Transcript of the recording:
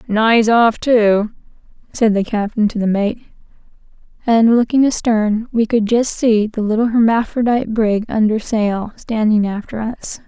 "Nye's off too," said the captain to the mate. And looking astern, we could just see the little hermaphrodite brig under sail, standing after us.